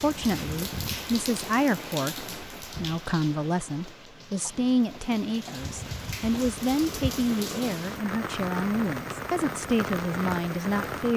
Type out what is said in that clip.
Fortunately, Mrs. Eyrecourt, now convalescent, was staying at 10 Acres, and was then taking the air in her chair on wheels. The present state of his mind is not favorable.